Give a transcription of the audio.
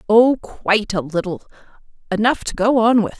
Oh, quite a little. Enough to go on with.